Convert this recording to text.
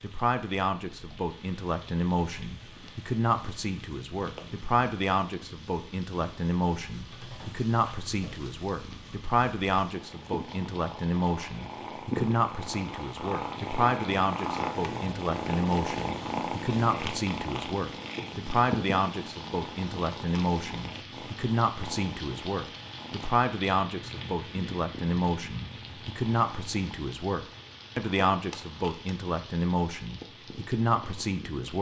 Deprived of the objects of both intellect and emotion, he could not proceed to his work. Deprived of the objects of both intellect and emotion, he could not proceed to his work. Deprived of the objects of both intellect and emotion, he could not proceed to his work. Deprived of the objects of both intellect and emotion, he could not proceed to his work. Deprived of the objects of both intellect and emotion, he could not proceed to his work. Deprived of the objects of both intellect and emotion, he could not proceed to his work. Deprived of the objects of both intellect and emotion, he could not proceed to his work.